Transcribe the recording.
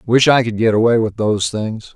Wish I could get away with those things.